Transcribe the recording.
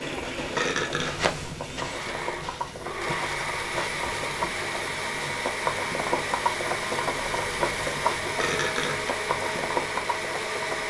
(no speech)